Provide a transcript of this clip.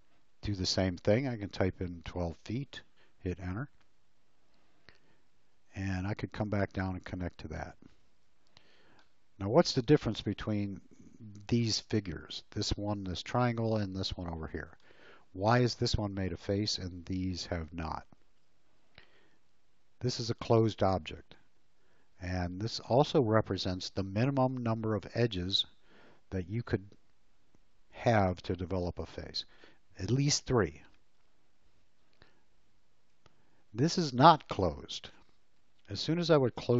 do the same thing. I can type in 12 feet, hit enter, and I could come back down and connect to that. Now what's the difference between these figures, this one, this triangle, and this one over here? Why is this one made a face and these have not? This is a closed object, and this also represents the minimum number of edges that you could have to develop a face. At least 3. This is not closed. As soon as I would close